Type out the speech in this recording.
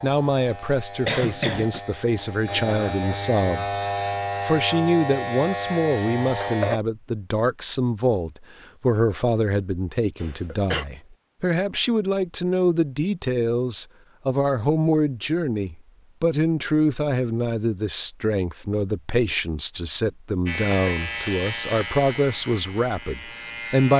Now Maya pressed her face against the face of her child and sobbed, for she knew that once more we must inhabit the darksome vault where her father had been taken to die. Perhaps she would like to know the details of our homeward journey, but in truth I have neither the strength nor the patience to set them down to us. Our progress was rapid, and by